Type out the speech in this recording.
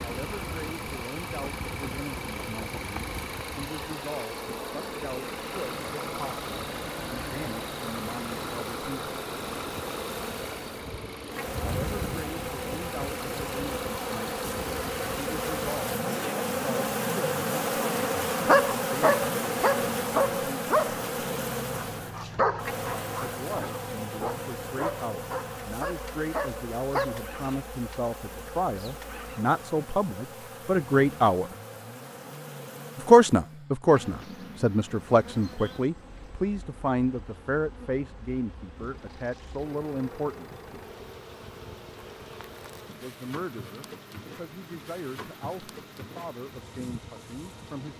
Whatever grade or any doubt that presented to his mind, he was resolved that such doubt could, if possible, be banished from the minds of other people. Whatever grade or any doubt that presented to his mind, he was resolved that such doubt could, if possible, his life was great hour, not as great as the hour he had promised himself at the trial, not so public, but a great hour. Of course not, said Mr. Flexen quickly, pleased to find that the ferret-faced gamekeeper attached so little importance to it. He was the murderer because he desired to oust the father of James Hutchings from his